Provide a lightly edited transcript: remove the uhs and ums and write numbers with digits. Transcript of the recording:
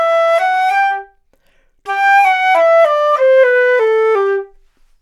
(no speech)